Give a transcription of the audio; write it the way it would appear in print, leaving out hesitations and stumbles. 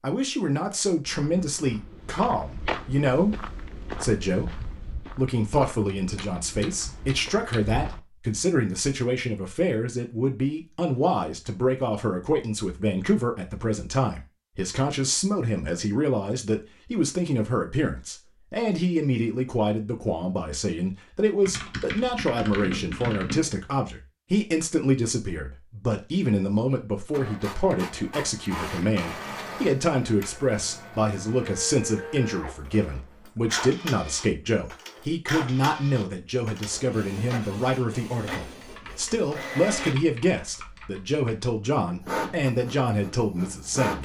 I wish you were not so tremendously calm, you know, said Jo, looking thoughtfully into John's face. It struck her that, considering the situation of affairs, it would be unwise to break off her acquaintance with Vancouver at the present time. His conscience smote him as he realized that he was thinking of her appearance, and he immediately quieted the qualm by saying that it was a natural admiration for an artistic object. He instantly disappeared, but even in the moment before he departed to execute her command, he had time to express by his look a sense of injury forgiven, which did not escape Jo. He could not know that Jo had discovered in him the writer of the article. Still, less could he have guessed that Jo had told John, and that John had told Mrs. Sem.